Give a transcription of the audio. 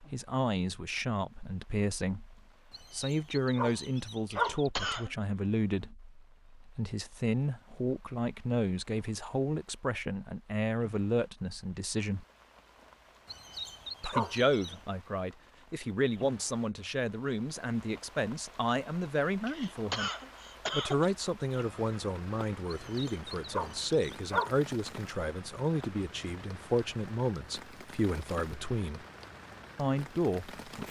His eyes were sharp and piercing, save during those intervals of torpor to which I have alluded, and his thin, hawk-like nose gave his whole expression an air of alertness and decision. "By Jove," I cried, "if he really wants someone to share the rooms and the expense, I am the very man for him." But to write something out of one's own mind worth reading for its own sake is an arduous contrivance only to be achieved in fortunate moments, few and far between. The side door, which